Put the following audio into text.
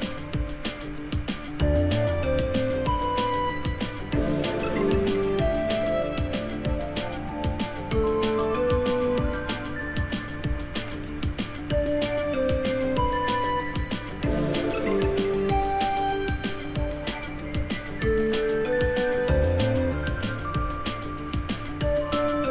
(no speech)